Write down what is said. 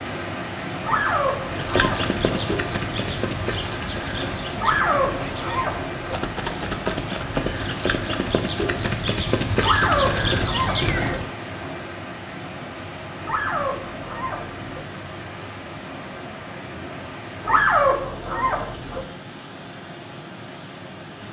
(no speech)